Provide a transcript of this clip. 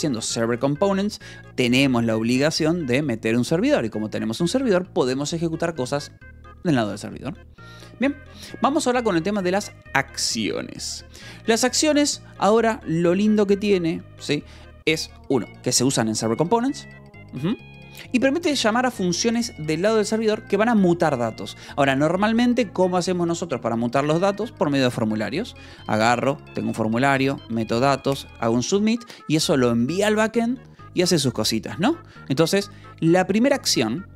siendo server components, tenemos la obligación de meter un servidor. Y como tenemos un servidor, podemos ejecutar cosas del lado del servidor. Bien, vamos ahora con el tema de las acciones. Las acciones, ahora lo lindo que tiene, ¿sí?, es, uno, que se usan en server components. Y permite llamar a funciones del lado del servidor que van a mutar datos. Ahora, normalmente, ¿cómo hacemos nosotros para mutar los datos? Por medio de formularios. Agarro, tengo un formulario, meto datos, hago un submit y eso lo envía al backend y hace sus cositas, ¿no? Entonces, la primera acción